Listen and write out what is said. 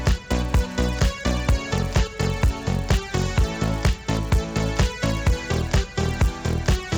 (no speech)